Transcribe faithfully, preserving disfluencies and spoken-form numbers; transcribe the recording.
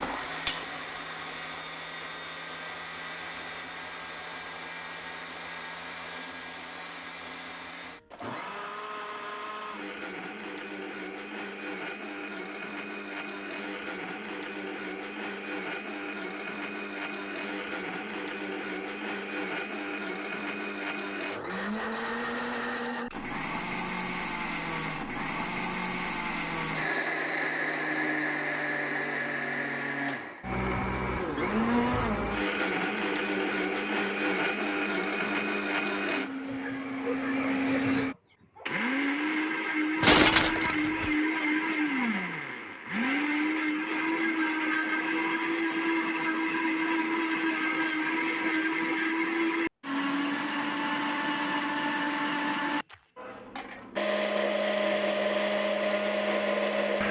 (no speech)